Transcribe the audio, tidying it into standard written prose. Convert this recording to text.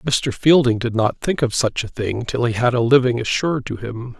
Mr. Fielding did not think of such a thing till he had a living assured to him.